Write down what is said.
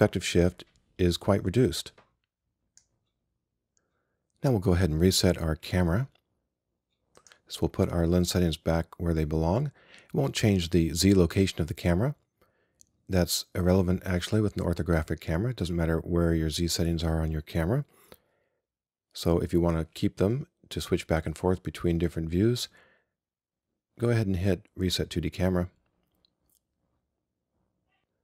perspective shift is quite reduced. Now we'll go ahead and reset our camera. This will put our lens settings back where they belong. It won't change the Z location of the camera. That's irrelevant actually with an orthographic camera. It doesn't matter where your Z settings are on your camera. So if you want to keep them to switch back and forth between different views, go ahead and hit Reset 2D Camera.